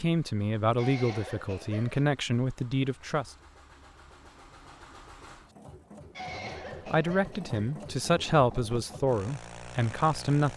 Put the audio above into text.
came to me about a legal difficulty in connection with the deed of trust. I directed him to such help as was thorough and cost him nothing.